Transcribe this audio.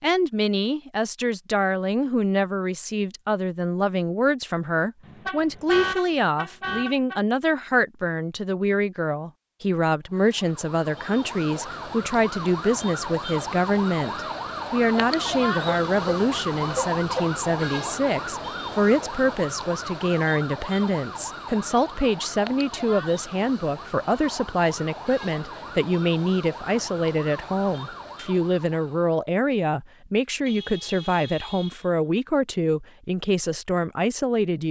And Minnie, Esther's darling, who never received other than loving words from her, went gleefully off, leaving another heartburn to the weary girl. He robbed merchants of other countries who tried to do business with his government. We are not ashamed of our revolution in 1776, for its purpose was to gain our independence. Consult page 72 of this handbook for other supplies and equipment that you may need if isolated at home. If you live in a rural area, make sure you could survive at home for a week or two in case a storm isolated you.